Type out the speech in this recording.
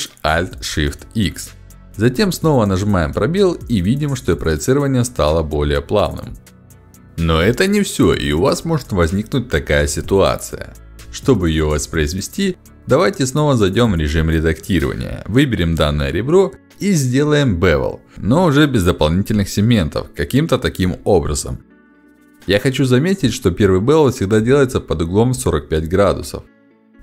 Alt-Shift-X. Затем снова нажимаем пробел и видим, что проецирование стало более плавным. Но это не все, и у вас может возникнуть такая ситуация. Чтобы ее воспроизвести, давайте снова зайдем в режим редактирования. Выберем данное ребро и сделаем Bevel, но уже без дополнительных сегментов, каким-то таким образом. Я хочу заметить, что первый Bevel всегда делается под углом 45 градусов.